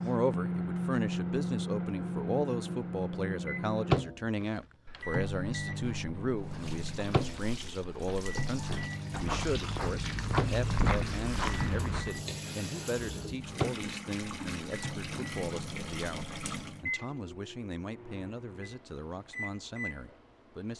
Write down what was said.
Moreover, it would furnish a business opening for all those football players our colleges are turning out. For as our institution grew and we established branches of it all over the country, we should, of course, have to have managers in every city. And who better to teach all these things than the expert footballist of the hour? And Tom was wishing they might pay another visit to the Roxmond Seminary, but Mr.